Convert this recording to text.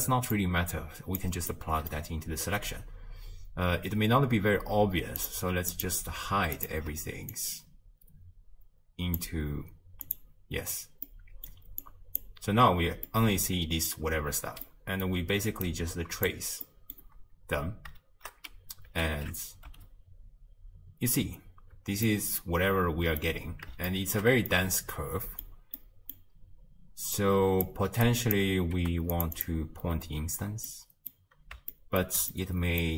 does not really matter. We can just plug that into the selection. It may not be very obvious, so let's just hide everything into yes. So now we only see this whatever stuff, and we basically just trace them, and you see this is whatever we are getting, and it's a very dense curve. So potentially we want to point instance, but it may